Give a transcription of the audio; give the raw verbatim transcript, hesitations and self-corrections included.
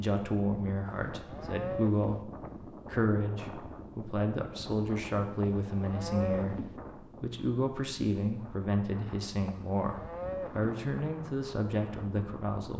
Jator Mirhart said Google. Courage, replied the soldier sharply with a menacing air, which Ugo, perceiving, prevented his saying more, by returning to the subject of the carousal.